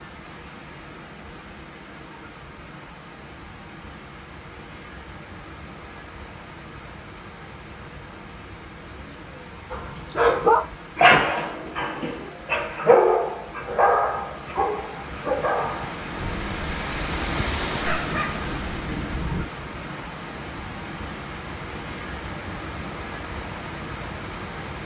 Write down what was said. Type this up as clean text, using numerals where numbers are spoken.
(no speech)